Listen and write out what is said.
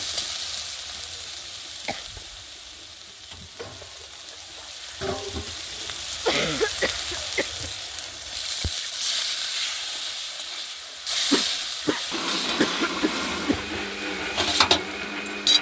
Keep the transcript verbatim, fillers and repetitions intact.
(no speech)